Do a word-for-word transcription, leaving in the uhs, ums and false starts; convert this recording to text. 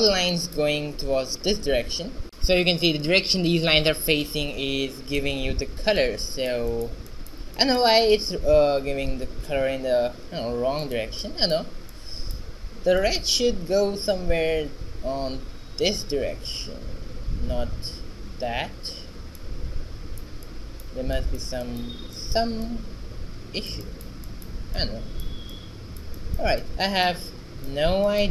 lines going towards this direction. So you can see the direction these lines are facing is giving you the color. So I don't know why it's uh, giving the color in the you know, wrong direction. I don't know. The red should go somewhere on this direction, not that. There must be some some issue. I don't know. Alright, I have no idea.